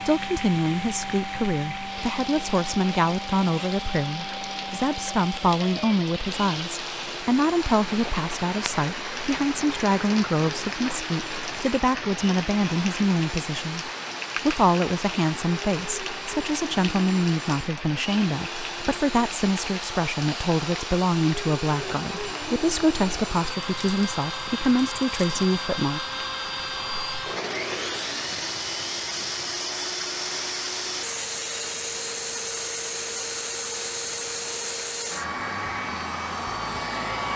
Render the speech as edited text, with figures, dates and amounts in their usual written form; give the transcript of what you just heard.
Still continuing his street career, the Headless Horseman galloped on over the prairie, Zeb Stump following only with his eyes, and not until he had passed out of sight, behind some straggling groves of mesquite, did the backwoodsman abandon his kneeling position. Withal it was a handsome face, such as a gentleman need not have been ashamed of, but for that sinister expression that told of its belonging to a blackguard. With this grotesque apostrophe to himself, he commenced retracing the footmark.